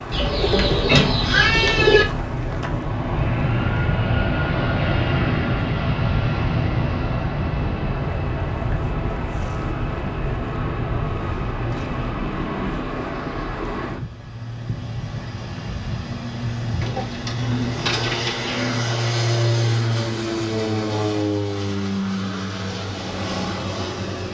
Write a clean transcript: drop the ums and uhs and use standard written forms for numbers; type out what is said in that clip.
(no speech)